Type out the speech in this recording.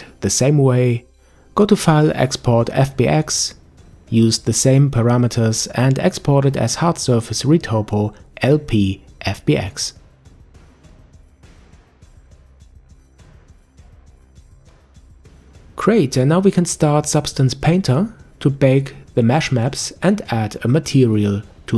the same way, go to File, Export FBX, use the same parameters and export it as hard surface retopo LP FBX. Great, and now we can start Substance Painter to bake the mesh maps and add a material to